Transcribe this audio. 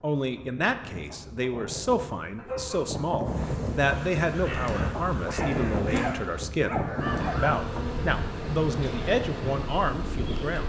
Only in that case, they were so fine, so small, that they had no power to harm us even though they entered our skin. Now, those near the edge of one arm feel the ground.